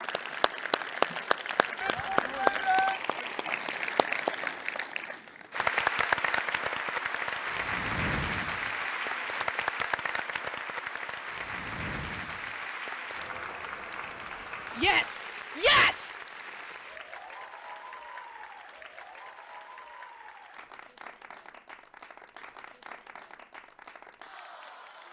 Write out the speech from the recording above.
Yes! Yes!